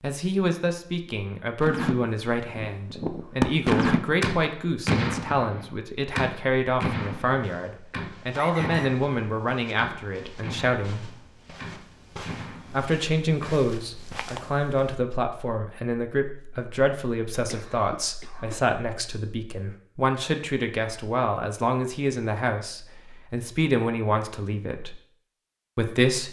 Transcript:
As he was thus speaking, a bird flew on his right hand. An eagle with a great white goose in its talons which it had carried off from the farmyard, and all the men and women were running after it and shouting. After changing clothes, I climbed onto the platform, and in the grip of dreadfully obsessive thoughts, I sat next to the beacon. One should treat a guest well as long as he is in the house, and speed him when he wants to leave it. With this,